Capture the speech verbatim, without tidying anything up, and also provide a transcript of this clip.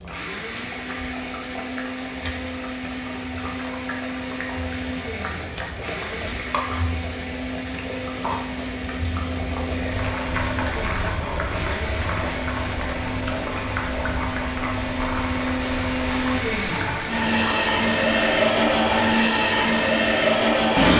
(no speech)